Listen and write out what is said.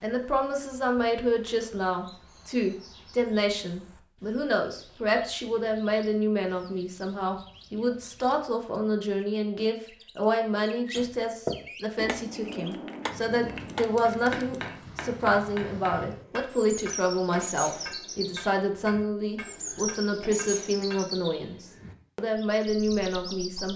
And the promises I made her just now, too. Damnation. But who knows? Perhaps she would have made a new man of me somehow. He would start off on the journey and give away money just as the fancy took him, so that there was nothing surprising about it. What folly to trouble myself, he decided suddenly with an oppressive feeling of annoyance. Would have made a new man of me somehow.